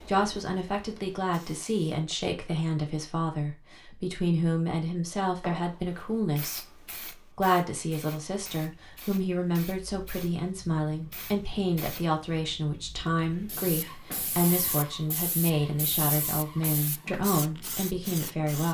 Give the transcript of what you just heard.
Jos was unaffectedly glad to see and shake the hand of his father, between whom and himself there had been a coolness. Glad to see his little sister, whom he remembered so pretty and smiling, and pained at the alteration which time, grief, and misfortune had made in the shattered old man, her own, and became it very well.